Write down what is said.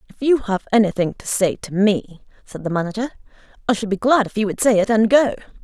"If you have anything to say to me," said the manager, "I should be glad if you would say it and go."